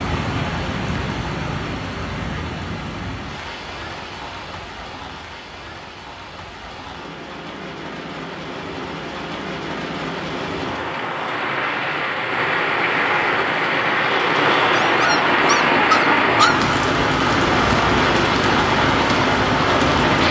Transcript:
(no speech)